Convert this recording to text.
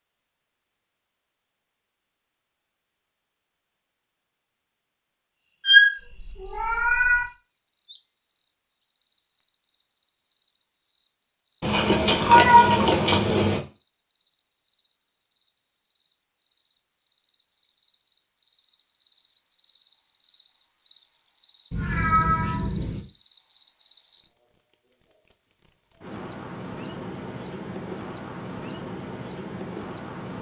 (no speech)